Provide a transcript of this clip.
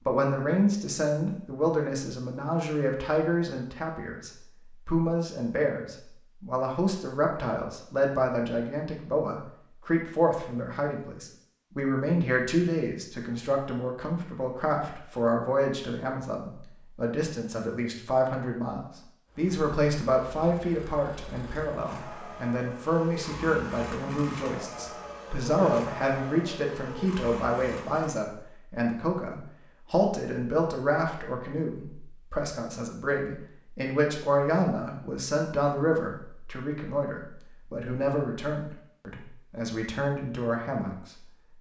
But when the rains descend, the wilderness is a menagerie of tigers and tapirs, pumas and bears, while a host of reptiles, led by the gigantic boa, creep forth from their hiding places. We remained here 2 days to construct a more comfortable craft for our voyage to the Amazon, a distance of at least 500 miles. These were placed about 5 feet apart and parallel, and then firmly secured by bamboo joists. Pizarro, having reached it from Quito by way of Baiza and the Coca, halted and built a raft or canoe (Prescott says a brig), in which Orellana was sent down the river to reconnoiter, but who never returned, as we turned into our hammocks.